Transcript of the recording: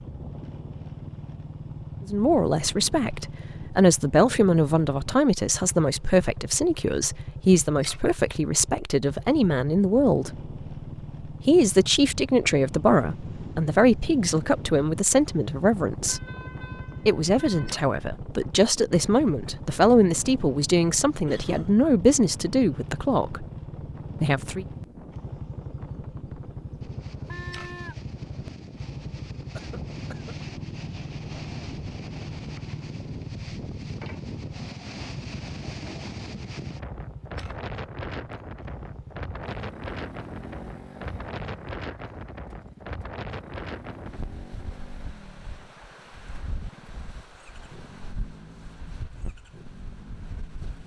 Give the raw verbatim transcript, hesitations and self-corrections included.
more or less respect, and as the belfryman of Vondervotteimittis has the most perfect of sinecures, he is the most perfectly respected of any man in the world. He is the chief dignitary of the borough, and the very pigs look up to him with a sentiment of reverence. It was evident, however, that just at this moment the fellow in the steeple was doing something that he had no business to do with the clock. They have three...